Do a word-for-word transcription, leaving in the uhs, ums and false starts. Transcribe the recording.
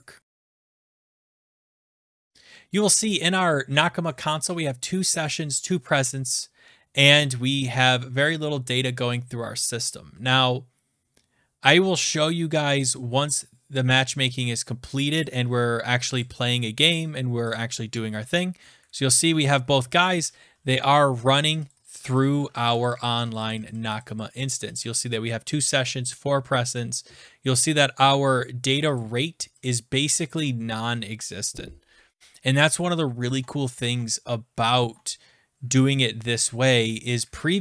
You will see in our Nakama console, we have two sessions, two presents, and we have very little data going through our system. Now, I will show you guys once the matchmaking is completed and we're actually playing a game and we're actually doing our thing. So you'll see we have both guys. They are running through our online Nakama instance. You'll see that we have two sessions, four presents. You'll see that our data rate is basically non-existent. And that's one of the really cool things about doing it this way is previously